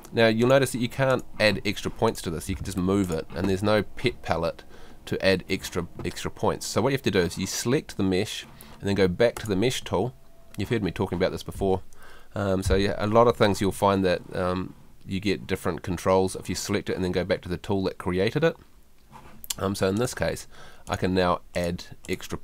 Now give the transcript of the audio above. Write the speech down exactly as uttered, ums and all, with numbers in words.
Now you'll notice that you can't add extra points to this, you can just move it, and there's no pet palette to add extra extra points. So what you have to do is you select the mesh and then go back to the mesh tool. You've heard me talking about this before. Um, so yeah, a lot of things you'll find that um, you get different controls if you select it and then go back to the tool that created it. Um, so in this case I can now add extra